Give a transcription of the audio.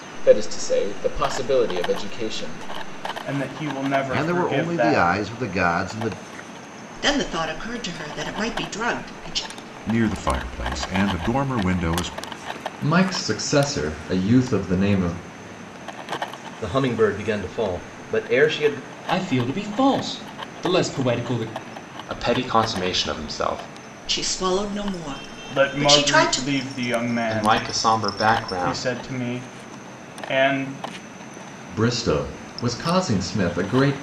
that is to say, the possibility of education. And that he will never forgive that. And there were only the eyes of the gods and the... Then the thought occurred to her that it might be drugged. Near the fireplace, and the dormer window is... Mike's successor, a youth of the name of... The hummingbird began to fall, but ere she had... I feel to be false. The less poetical the... A petty consummation of himself. She swallowed no more. Let Marguerite leave the young man. And like a somber background, he said to me, and... Bristow was causing Smith a great